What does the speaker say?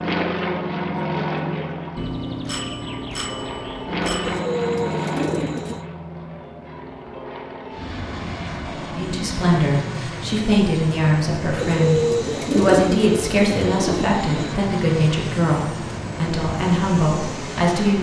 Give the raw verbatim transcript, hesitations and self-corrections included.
Into splendor, she fainted in the arms of her friend, who was indeed scarcely less affected than the good-natured girl, gentle and humble as to be